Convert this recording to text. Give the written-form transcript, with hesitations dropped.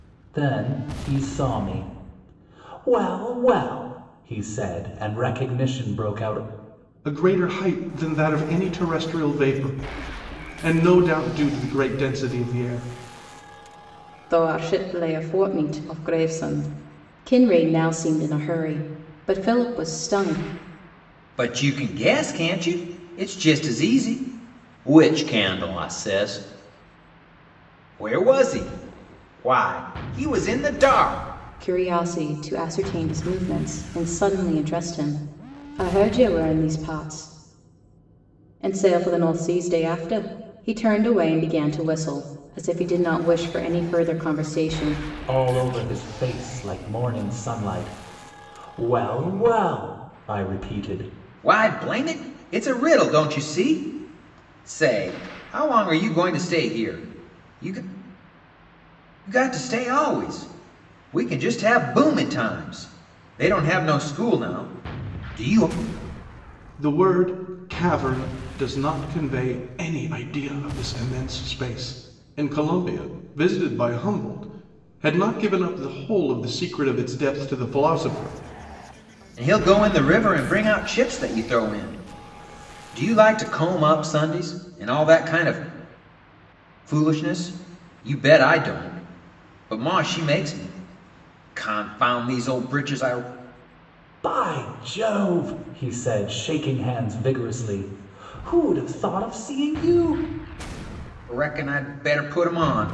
Then he saw me. "Well, well," he said, and recognition broke out. "A greater height than that of any terrestrial vapor, and no doubt due to the great density of the air." Though our ship lay a fortnight off Gravesend, Kinraid now seemed in a hurry, but Philip was stung. "But you can guess, can't you? It's just as easy." "Which candle?" I says. "Where was he?" "Why, he was in the dark." Curiosity to ascertain his movements and suddenly addressed him. "I heard you were in these parts." "And sail for the North Seas day after." He turned away and began to whistle, as if he did not wish for any further conversation. All over his face like morning sunlight. "Well, well," I repeated. "Why, blame it, it's a riddle, don't you see? Say, how long are you going to stay here? You got to stay always. We can just have booming times. They don't have no school now. Do you?" The word cavern does not convey any idea of this immense space, and Columbia, visited by Humboldt, had not given up the whole of the secret of its depth to the philosopher. "And he'll go in the river and bring out chips that you throw in. Do you like to comb up Sundays and all that kind of foolishness? You bet I don't. But Ma, she makes me. Confound these old britches, I..." "By Jove," he said, shaking hands vigorously. "Who'd have thought of seeing you?" "Reckon I'd better put 'em on."